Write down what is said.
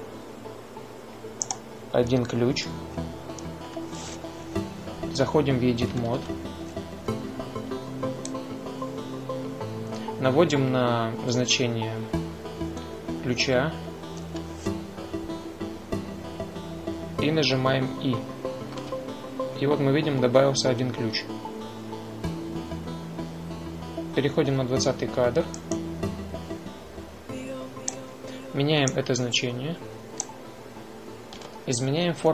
Один ключ. Заходим в Edit Mode. Наводим на значение ключа. И нажимаем И. И вот мы видим, добавился один ключ. Переходим на 20-й кадр. Меняем это значение. Изменяем форму